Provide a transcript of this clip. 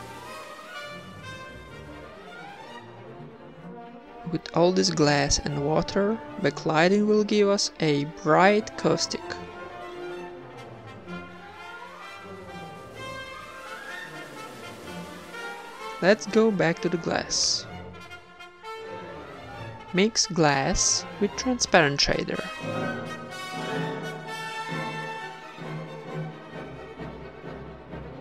With all this glass and water, backlighting will give us a bright caustic. Let's go back to the glass. Mix glass with transparent shader.